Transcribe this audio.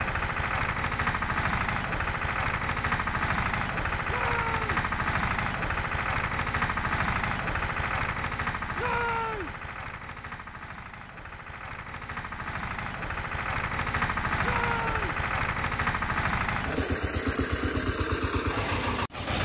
(no speech)